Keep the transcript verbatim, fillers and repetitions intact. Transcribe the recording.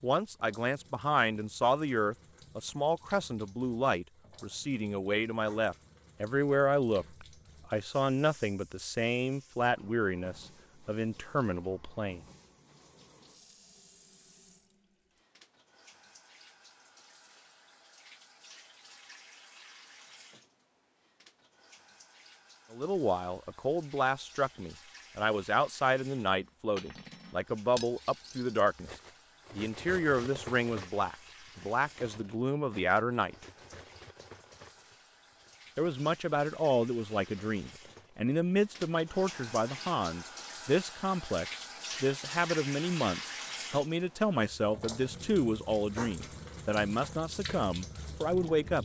Once I glanced behind and saw the earth, a small crescent of blue light, receding away to my left. Everywhere I looked, I saw nothing but the same flat weariness of interminable plain. A little while, a cold blast struck me, and I was outside in the night, floating, like a bubble, up through the darkness. The interior of this ring was black, black as the gloom of the outer night. There was much about it all that was like a dream, and in the midst of my tortures by the Hans, this complex, this habit of many months, helped me to tell myself that this too was all a dream, that I must not succumb, for I would wake up